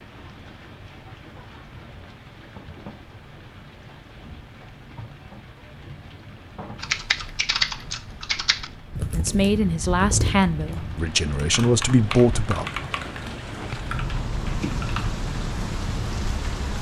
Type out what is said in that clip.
It's made in his last handbill. Regeneration was to be brought about.